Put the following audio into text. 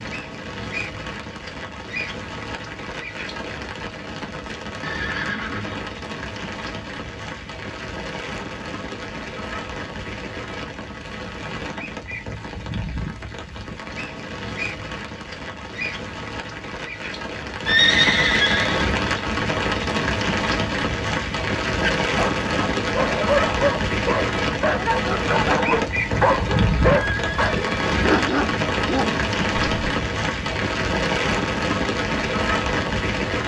(no speech)